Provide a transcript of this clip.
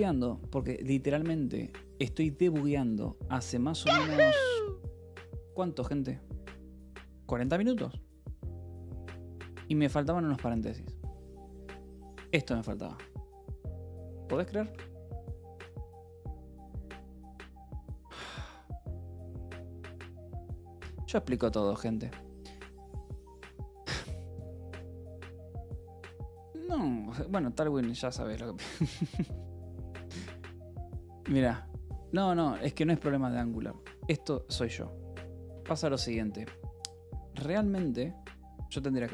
Porque literalmente estoy debugueando hace más o menos... ¿Cuánto, gente? 40 minutos. Y me faltaban unos paréntesis. Esto me faltaba. ¿Podés creer? Yo explico todo, gente. No, bueno, Tarwin ya sabes lo que... Mirá. No, es que no es problema de Angular. Esto soy yo. Pasa lo siguiente. Realmente, yo tendría que